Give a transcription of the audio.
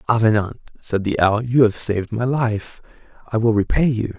"Avenant," said the owl, "you have saved my life. I will repay you."